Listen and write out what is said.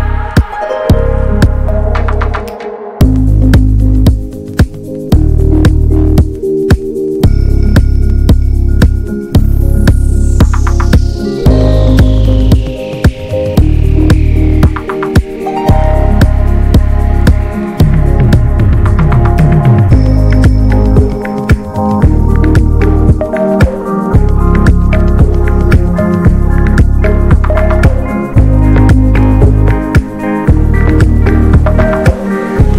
(no speech)